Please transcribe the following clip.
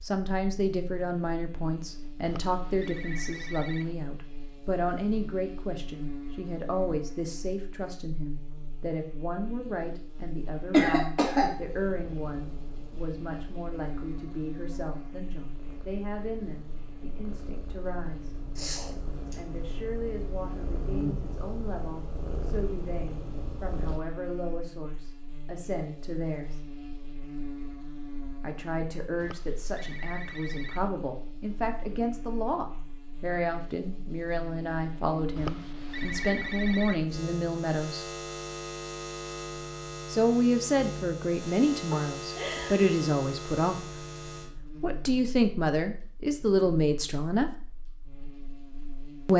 Sometimes they differed on minor points, and talked their differences lovingly out. But on any great question she had always this safe trust in him, that if one were right and the other wrong, the erring one was much more likely to be herself than John. They have in them the instinct to rise, and as surely as water regains its own level, so do they, from however low a source, ascend to theirs. I tried to urge that such an act was improbable, in fact against the law. Very often Muriel and I followed him, and spent whole mornings in the mill meadows. So we have said for a great many tomorrows, but it is always put off. What do you think, mother? Is the little maid strong enough?